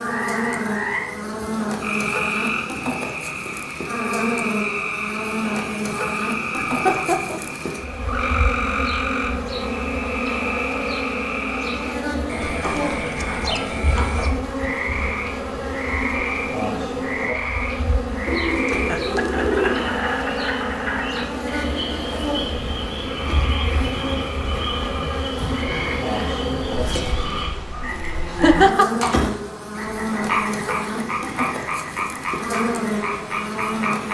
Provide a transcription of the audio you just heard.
(no speech)